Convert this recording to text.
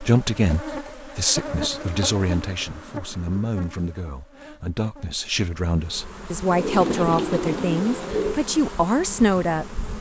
jumped again, the sickness of disorientation forcing a moan from the girl, and darkness shivered round us. His wife helped her off with her things, but you are snowed up.